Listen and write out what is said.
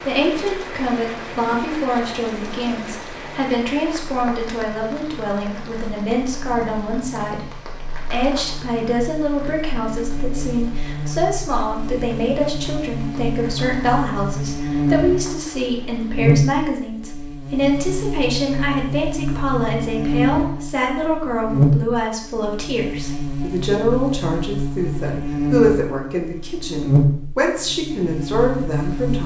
The ancient Kemet, long before our story begins, had been transformed into a lovely dwelling with an immense garden on one side, edged by a dozen little brick houses that seemed so small that they made us children think of certain doll houses that we used to see in the Paris magazines. In anticipation I had fancied Paula as a pale, sad little girl with blue eyes full of tears. The General charges Susan, who is at work in the kitchen, whence she can observe them from time